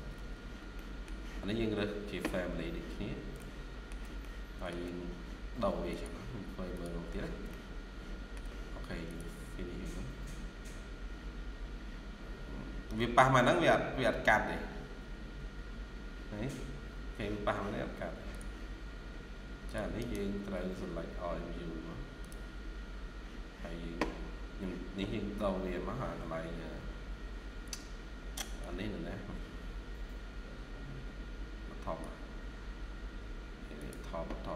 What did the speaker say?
nó dương ra chỉ family đi nhé rồi đầu về chẳng phơi bờ đầu tiên đấy ok finish việc pa mà nó việc cắt đấy cái pa mà nó cắt chả lấy dương trời rồi lại ỏi nhiều nữa hay những hiện tàu về mà hàng lại anh ấy nữa nè thọp